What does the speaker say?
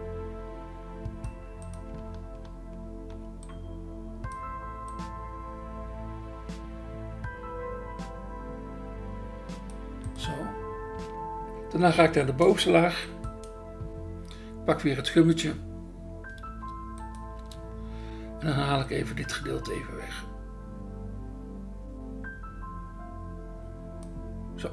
Zo. Daarna ga ik naar de bovenste laag. Pak weer het gummetje. En dan haal ik even dit gedeelte even weg. Zo.